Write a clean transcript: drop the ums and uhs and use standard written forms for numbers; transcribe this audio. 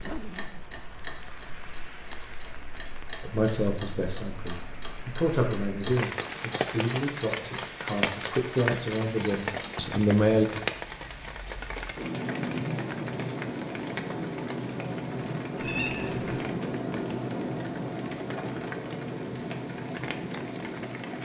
Myself as best I could. I caught up a magazine, extremely dropped it, cast a quick glance around the room, and the mail.